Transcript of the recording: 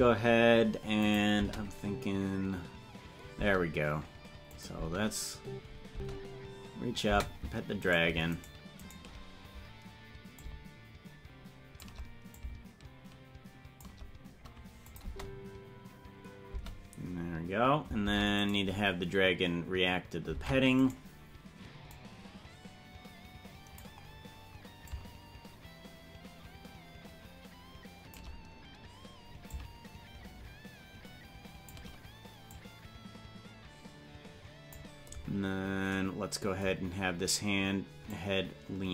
Go ahead and I'm thinking, there we go. So let's reach up, pet the dragon. And there we go. And then need to have the dragon react to the petting. And then let's go ahead and have this head lean